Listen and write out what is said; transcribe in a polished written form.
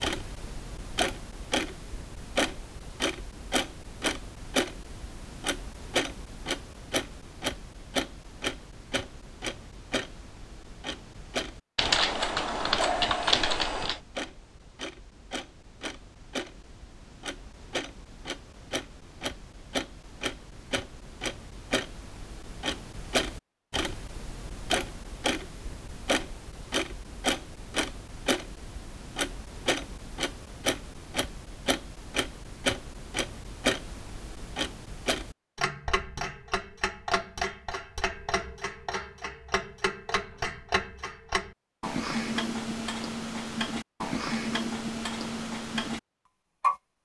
(no speech)